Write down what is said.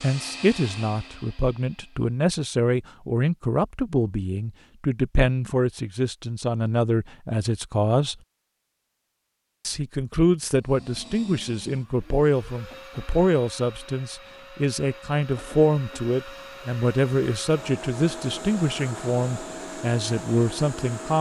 Hence it is not repugnant to a necessary or incorruptible being to depend for its existence on another as its cause. He concludes that what distinguishes incorporeal from corporeal substance is a kind of form to it, and whatever is subject to this distinguishing form, as it were something common